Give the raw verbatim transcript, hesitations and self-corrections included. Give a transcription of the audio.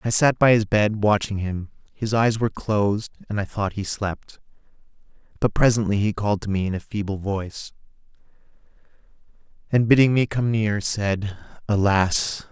I sat by his bed watching him. His eyes were closed, and I thought he slept. But presently he called to me in a feeble voice, and bidding me come near, said, "Alas,